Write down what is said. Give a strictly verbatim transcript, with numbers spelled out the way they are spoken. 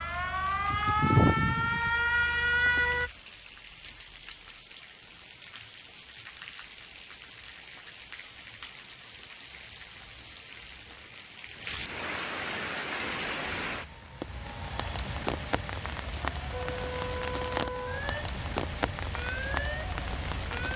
(no speech)